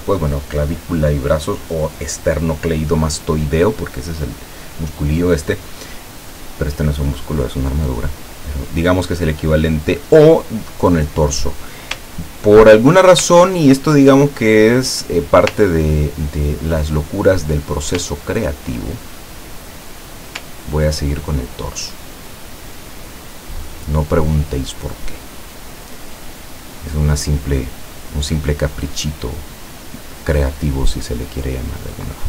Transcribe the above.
pues bueno, clavícula y brazos, o esternocleidomastoideo, porque ese es el musculillo este, pero este no es un músculo, es una armadura. Pero digamos que es el equivalente, o con el torso. Por alguna razón, y esto digamos que es parte de las locuras del proceso creativo, voy a seguir con el torso. No preguntéis por qué. Es un simple caprichito creativo, si se le quiere llamar de alguna forma.